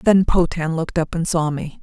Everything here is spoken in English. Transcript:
Then Potan looked up and saw me.